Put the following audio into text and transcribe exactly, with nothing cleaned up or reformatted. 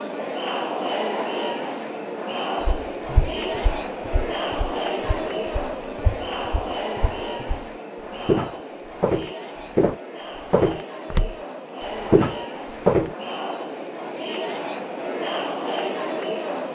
(no speech)